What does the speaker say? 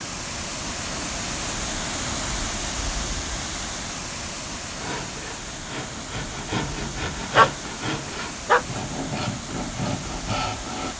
(no speech)